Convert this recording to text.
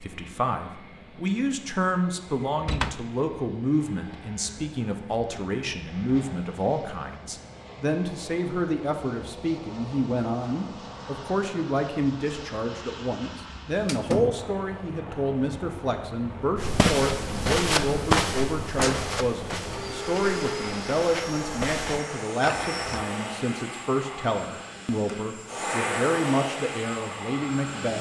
55. We use terms belonging to local movement in speaking of alteration and movement of all kinds. Then, to save her the effort of speaking, he went on, "Of course you'd like him discharged at once." Then the whole story he had told Mr. Flexen burst forth from William Wilbur's overcharged bosom, a story with the embellishments natural to the lapse of time since its first telling. Roper, with very much the air of Lady Macbeth